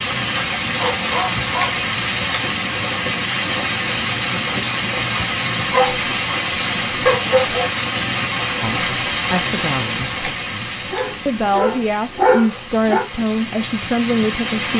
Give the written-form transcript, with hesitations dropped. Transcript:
Press the bell. The bell, he asked, and started still as she tremblingly took her seat.